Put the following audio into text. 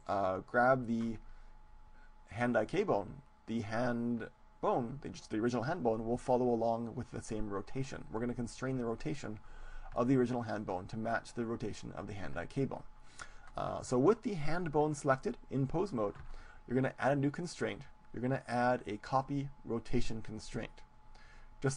grab the hand-I-K bone, the hand bone, the original hand bone, will follow along with the same rotation. We're going to constrain the rotation of the original hand bone to match the rotation of the hand-I-K bone. So with the hand bone selected in pose mode, you're going to add a new constraint. You're going to add a copy rotation constraint.